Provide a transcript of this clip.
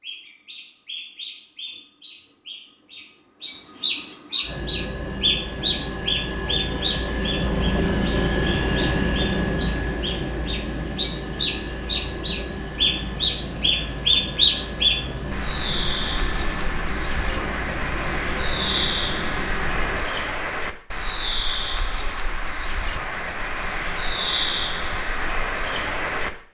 (no speech)